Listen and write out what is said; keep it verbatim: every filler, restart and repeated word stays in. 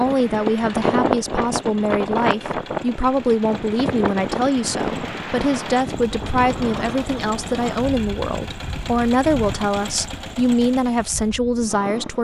only that we have the happiest possible married life. You probably won't believe me when I tell you so, but his death would deprive me of everything else that I own in the world. Or another will tell us, you mean that I have sensual desires toward